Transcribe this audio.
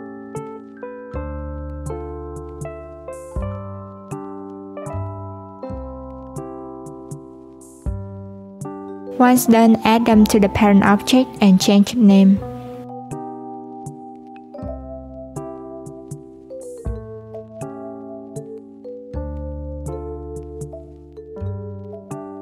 Once done, add them to the parent object and change name.